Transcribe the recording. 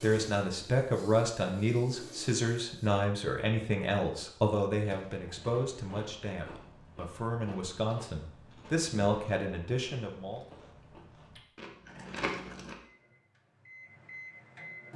There is not a speck of rust on needles, scissors, knives, or anything else, although they have been exposed to much damp. A firm in Wisconsin. This milk had an addition of malt.